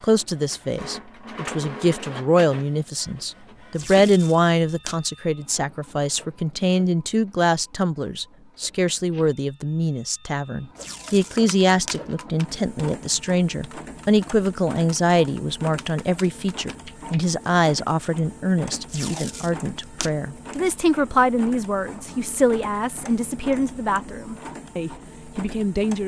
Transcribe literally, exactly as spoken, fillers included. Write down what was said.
Close to this vase, which was a gift of royal munificence, the bread and wine of the consecrated sacrifice were contained in two glass tumblers, scarcely worthy of the meanest tavern. The ecclesiastic looked intently at the stranger. Unequivocal anxiety was marked on every feature, and his eyes offered an earnest and even ardent prayer. To this Tink replied in these words, "You silly ass," and disappeared into the bathroom. Hey, he became dangerous.